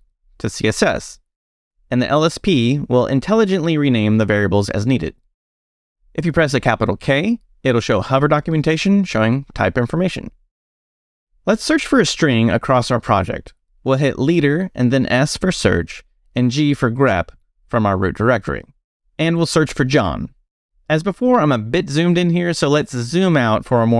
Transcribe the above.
to CSS, and the LSP will intelligently rename the variables as needed. If you press a capital K, it'll show hover documentation showing type information. Let's search for a string across our project. We'll hit leader and then S for search and G for grep from our root directory. And we'll search for John. As before, I'm a bit zoomed in here, so let's zoom out for a more